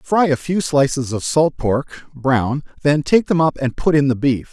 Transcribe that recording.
Fry a few slices of salt pork brown, then take them up and put in the beef.